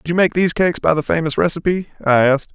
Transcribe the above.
"Did you make these cakes by the famous recipe?" I asked.